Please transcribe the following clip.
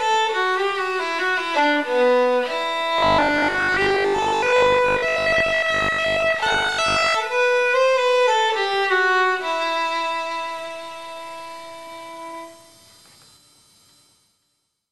(no speech)